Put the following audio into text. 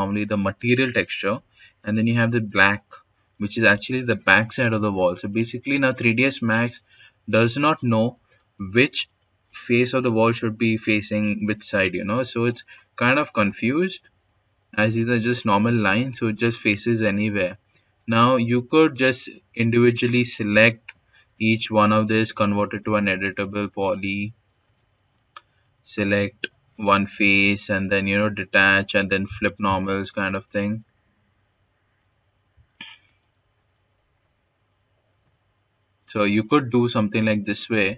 normally the material texture, and then you have the black, which is actually the back side of the wall. So basically now 3ds Max does not know which face of the wall should be facing which side, you know, so it's kind of confused, as these are just normal lines, so it just faces anywhere. Now you could just individually select each one of this, convert it to an editable poly, select one face, and then, you know, detach and then flip normals kind of thing. So you could do something like this way.